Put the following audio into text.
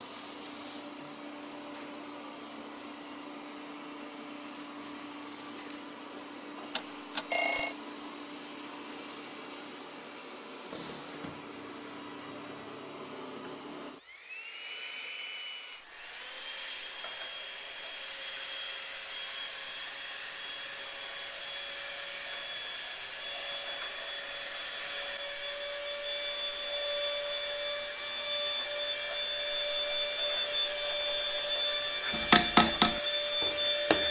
(no speech)